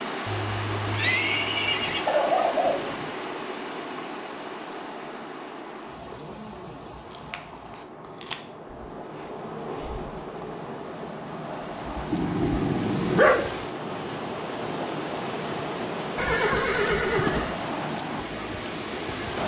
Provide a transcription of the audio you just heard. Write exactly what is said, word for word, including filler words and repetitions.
(no speech)